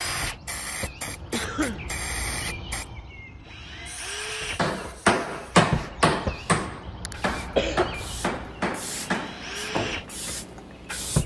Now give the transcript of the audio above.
(no speech)